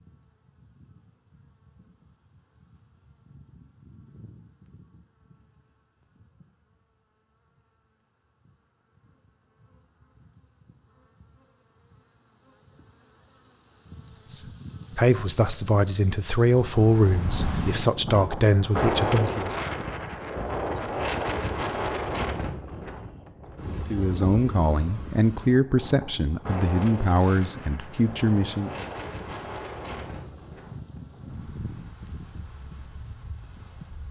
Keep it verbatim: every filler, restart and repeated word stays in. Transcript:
The cave was thus divided into three or four rooms, if such dark dens with which a donkey to his own calling and clear perception of the hidden powers and future mission.